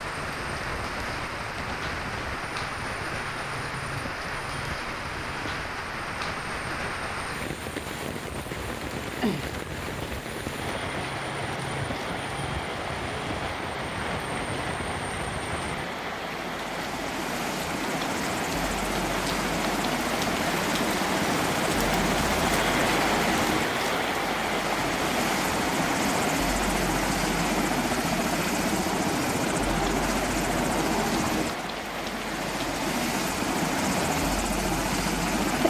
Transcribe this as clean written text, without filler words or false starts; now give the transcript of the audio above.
(no speech)